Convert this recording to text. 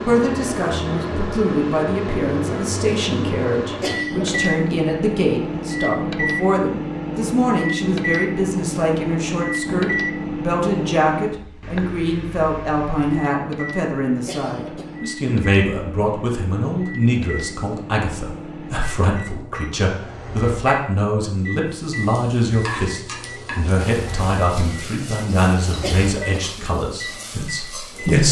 Further discussion was precluded by the appearance of a station carriage, which turned in at the gate and stopped before them. This morning she was very businesslike in her short skirt, belted jacket, and green felt alpine hat with a feather in the side. Christian Weber brought with him an old negress called Agatha, a frightful creature, with a flat nose and lips as large as your fist, and her head tied up in 3 bandanas of razor-edged colours. Yes.